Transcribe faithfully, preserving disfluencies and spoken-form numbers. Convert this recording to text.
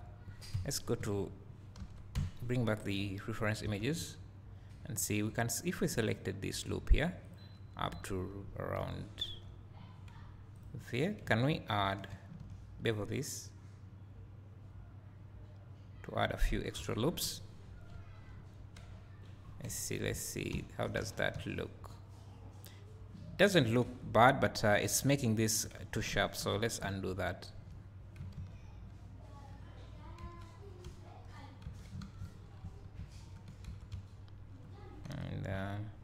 Let's go to bring back the reference images and see. We can see if we selected this loop here up to around here, can we add bevel this to add a few extra loops? Let's see, let's see how does that look. Doesn't look bad, but uh, it's making this too sharp, so let's undo that. And uh,